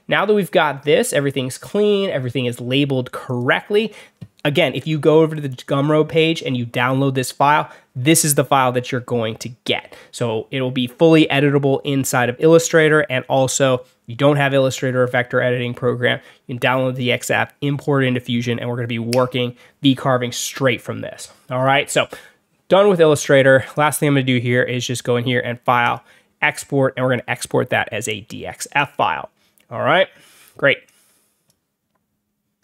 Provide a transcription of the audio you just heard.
Now that we've got this, everything's clean, everything is labeled correctly. Again, if you go over to the Gumroad page and you download this file, this is the file that you're going to get. So it'll be fully editable inside of Illustrator, and also you don't have Illustrator or vector editing program, you can download the XApp, import it into Fusion, and we're gonna be working V-carving straight from this. All right, so done with Illustrator. Last thing I'm gonna do here is just go in here and file, export, and we're gonna export that as a DXF file. All right, great.